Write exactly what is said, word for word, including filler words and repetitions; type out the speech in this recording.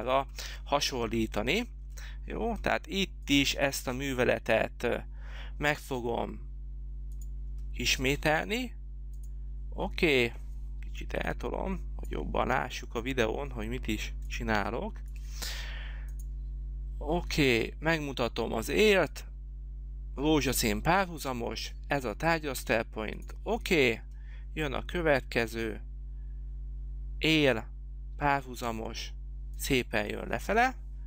hasonlítani. Jó, tehát itt is ezt a műveletet meg fogom ismételni. Oké, okay. Kicsit eltolom, hogy jobban lássuk a videón, hogy mit is csinálok. Oké, okay. Megmutatom az élt, rózsaszín párhuzamos, ez a tárgyasztel point. Oké, okay. Jön a következő, él, párhuzamos, szépen jön lefele.